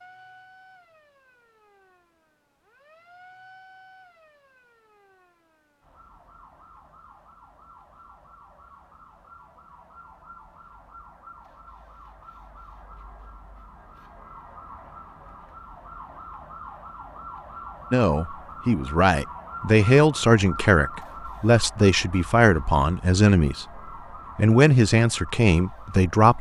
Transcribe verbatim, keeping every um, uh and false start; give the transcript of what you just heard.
No, he was right. They hailed Sergeant Carrick, lest they should be fired upon as enemies. And when his answer came, they dropped